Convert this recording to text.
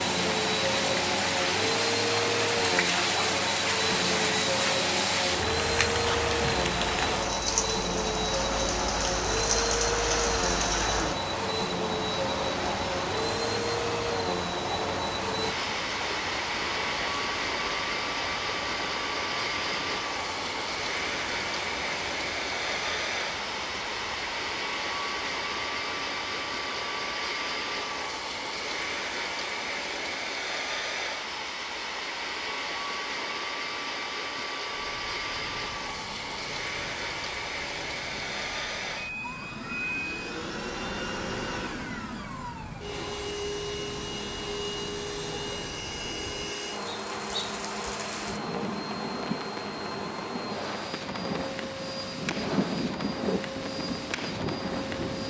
(no speech)